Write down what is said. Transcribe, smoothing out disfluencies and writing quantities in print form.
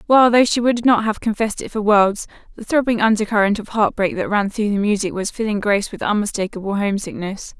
While, though she would not have confessed it for worlds, the throbbing undercurrent of heartbreak that ran through the music was filling Grace with unmistakable homesickness.